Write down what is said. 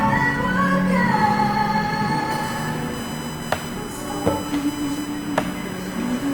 (no speech)